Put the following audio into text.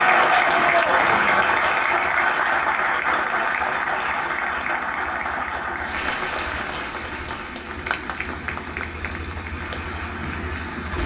(no speech)